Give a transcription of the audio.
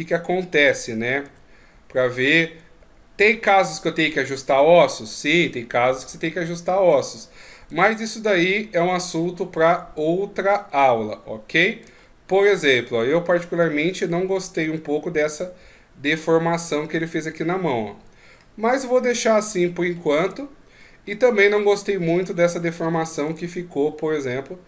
que acontece, né? Para ver... Tem casos que eu tenho que ajustar ossos? Sim, tem casos que você tem que ajustar ossos. Mas isso daí é um assunto para outra aula, ok? Por exemplo, ó, eu particularmente não gostei um pouco dessa deformação que ele fez aqui na mão. Ó. Mas vou deixar assim por enquanto. E também não gostei muito dessa deformação que ficou, por exemplo,